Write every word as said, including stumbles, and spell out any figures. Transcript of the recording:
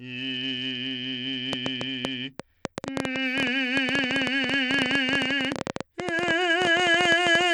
(no speech)